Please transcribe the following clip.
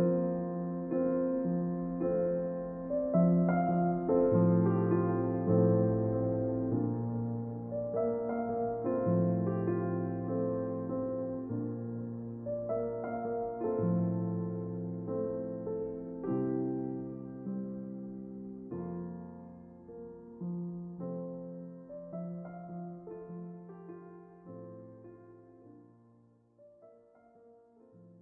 (no speech)